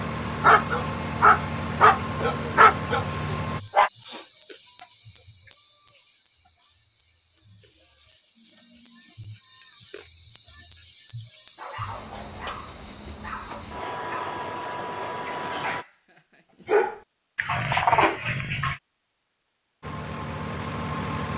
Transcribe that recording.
(no speech)